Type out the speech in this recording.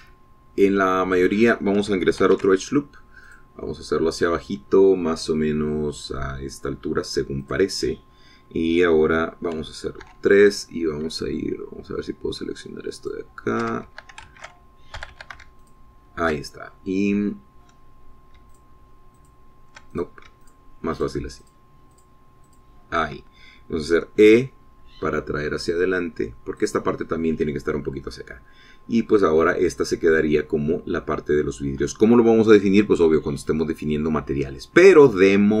En la mayoría vamos a ingresar otro edge loop. Vamos a hacerlo hacia abajito, más o menos a esta altura según parece. Y ahora vamos a hacer 3 y vamos a ver si puedo seleccionar esto de acá. Ahí está. Y nope, más fácil así. Ahí. Vamos a hacer E para traer hacia adelante, porque esta parte también tiene que estar un poquito hacia acá. Y pues ahora esta se quedaría como la parte de los vidrios. ¿Cómo lo vamos a definir? Pues obvio, cuando estemos definiendo materiales. Pero de momento